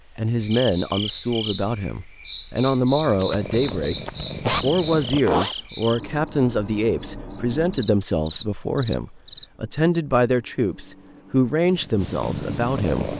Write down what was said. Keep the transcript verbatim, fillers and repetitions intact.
and his men on the stools about him. And on the morrow at daybreak, four wazirs, or captains of the apes, presented themselves before him, attended by their troops, who ranged themselves about him